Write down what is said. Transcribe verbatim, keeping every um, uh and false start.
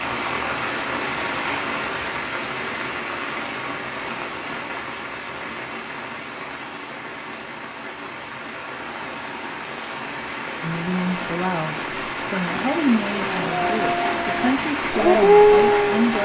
Canadians below. From the heading made on the group, the country spread in white and